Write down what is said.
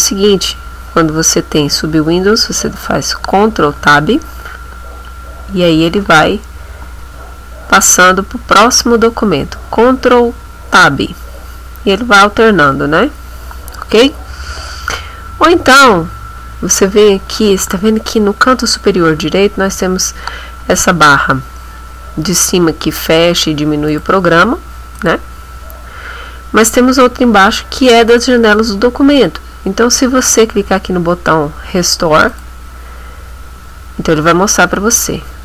o seguinte, quando você tem subwindows, você faz Ctrl Tab e aí ele vai passando para o próximo documento, Ctrl Tab, e ele vai alternando, né? Ok? Ou então, você vem aqui, está vendo que no canto superior direito nós temos essa barra de cima que fecha e diminui o programa, né? Mas temos outra embaixo que é das janelas do documento. Então, se você clicar aqui no botão Restore, então ele vai mostrar para você.